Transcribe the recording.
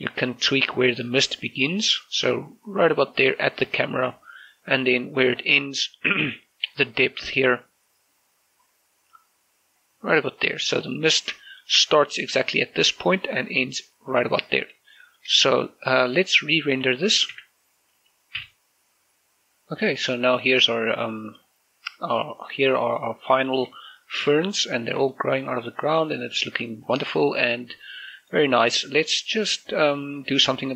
you can tweak where the mist begins, so right about there at the camera, and then where it ends, the depth here, right about there. So the mist starts exactly at this point and ends right about there. So let's re-render this. Okay, so now here's here are our final ferns, and they're all growing out of the ground, and it's looking wonderful and very nice. Let's just do something